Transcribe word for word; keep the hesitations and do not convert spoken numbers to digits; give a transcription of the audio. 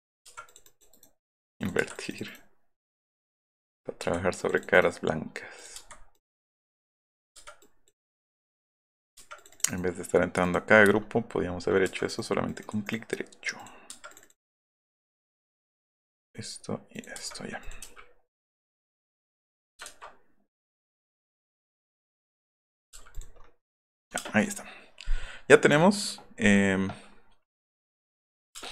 Invertir. Para trabajar sobre caras blancas. En vez de estar entrando a cada grupo, podríamos haber hecho eso solamente con clic derecho. Esto y esto ya. Ya, ahí está. Ya tenemos... Eh,